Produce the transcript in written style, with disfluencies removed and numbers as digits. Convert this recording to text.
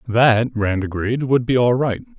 That, Rand agreed, would be all right.